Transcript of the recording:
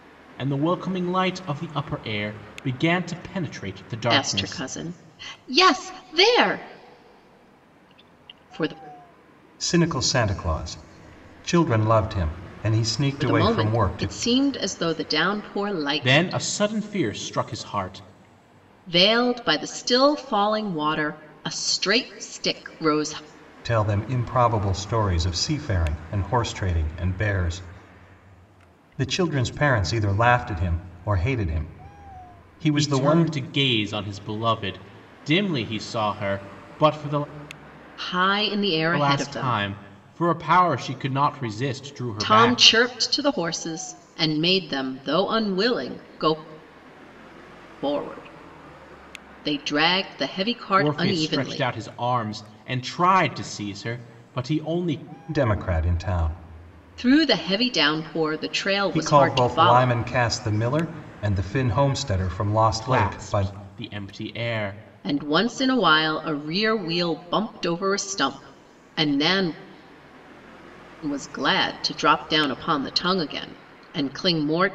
and the welcoming light of the upper air began to penetrate the darkness. Asked her cousin. Yes, there! For the cynical Santa Claus. Children loved him, and he sneaked away from work to... It seemed as though the downpour lightened. Then a sudden fear struck his heart. Veiled by the still falling water, a straight stick rose. Tell them improbable stories of seafaring and horse trading and bears. The children's parents either laughed at him or hated him. He was the one to gaze on his beloved. Dimly he saw her, but for the high in the air ahead of them. Time, for a power she could not resist drew her back. Tom chirped to the horses and made them, though unwilling, go forward. They dragged the heavy cart unevenly. Orpheus stretched out his arms and tried to seize her, but he only... Democrat in town. Through the heavy downpour, the trail was hard to follow. He called both Lyman Cass the miller and the Finn homesteader from Lost Lake by the empty air. And once in a while, a rear wheel bumped over a stump, and Nan was glad to drop down upon the tongue again and cling more